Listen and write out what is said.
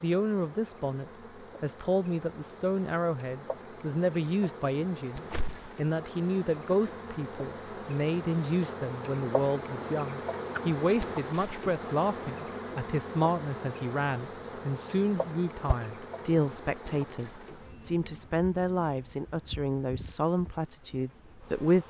The owner of this bonnet has told me that the stone arrowhead was never used by Indians, in that he knew that ghost people made and used them when the world was young. He wasted much breath laughing at his smartness as he ran, and soon grew tired. Deal spectators seem to spend their lives in uttering those solemn platitudes that with